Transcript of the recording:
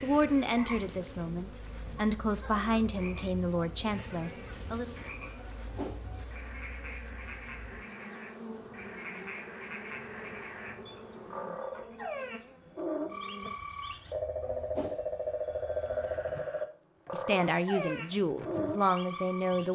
The warden entered at this moment, and close behind him came the Lord Chancellor. Stand are using the jewels as long as they know the